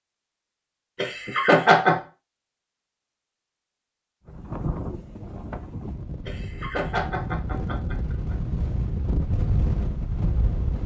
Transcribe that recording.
(no speech)